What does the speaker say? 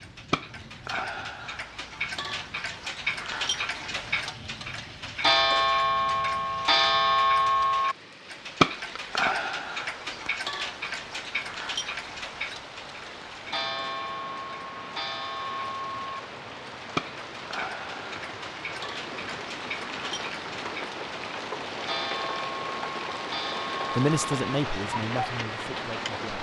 The ministers at Naples knew nothing of the situation of the